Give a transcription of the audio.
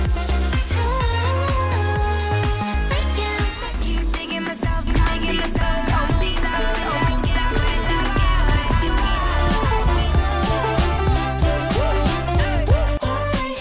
(no speech)